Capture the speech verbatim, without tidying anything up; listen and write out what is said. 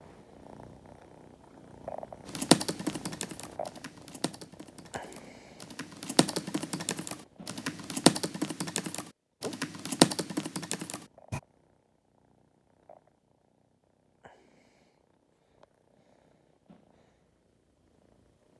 (no speech)